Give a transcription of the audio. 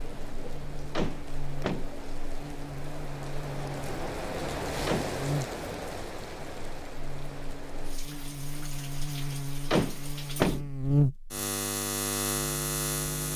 (no speech)